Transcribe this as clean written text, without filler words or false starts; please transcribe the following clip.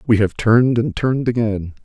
We have turned and turned again.